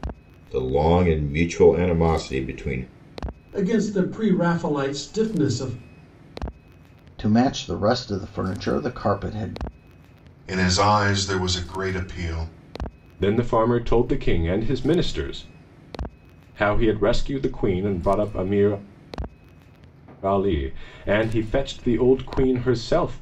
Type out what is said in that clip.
the long and mutual animosity between against the pre-Raphaelite stiffness of to match the rest of the furniture, the carpet had. In his eyes there was a great appeal. Then the farmer told the king and his ministers how he had rescued the queen and brought up Amir Ali, and he fetched the old queen herself